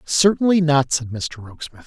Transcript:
"Certainly not," said Mr. Rokesmith.